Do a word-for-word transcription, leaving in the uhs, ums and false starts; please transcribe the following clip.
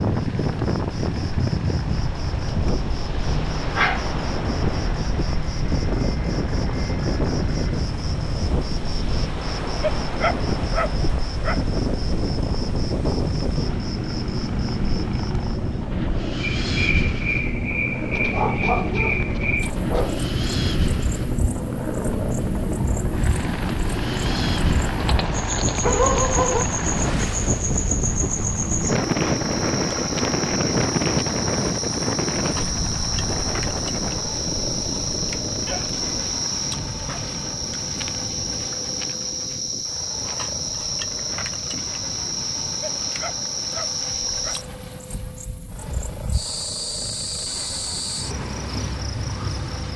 (no speech)